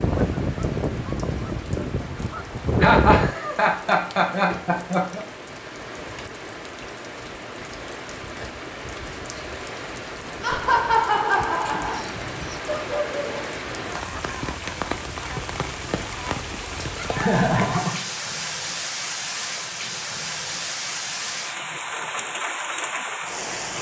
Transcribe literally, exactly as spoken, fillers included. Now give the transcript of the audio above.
(no speech)